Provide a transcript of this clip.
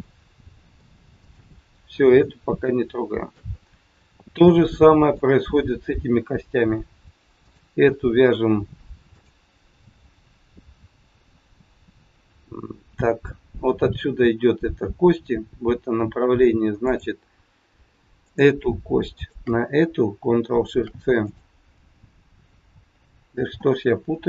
Все, это пока не трогаем. То же самое происходит с этими костями. Эту вяжем так. Вот отсюда идет это кости в этом направлении. Значит, эту кость на эту, Ctrl-Shift-C. Да что ж я путаю.